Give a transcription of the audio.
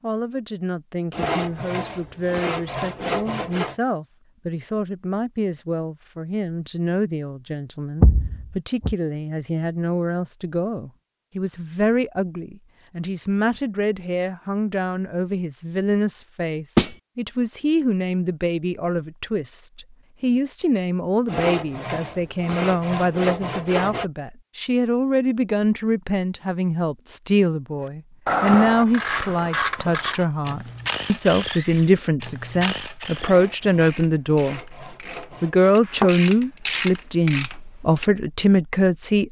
Oliver did not think his new host looked very respectable himself, but he thought it might be as well for him to know the old gentleman, particularly as he had nowhere else to go. He was very ugly, and his matted red hair hung down over his villainous face. It was he who named the baby Oliver Twist. He used to name all the babies as they came along by the letters of the alphabet. She had already begun to repent having helped steal the boy, and now his plight touched her heart. Himself, with indifferent success, approached and opened the door. The girl Cho Nu slipped in, offered a timid curtsy,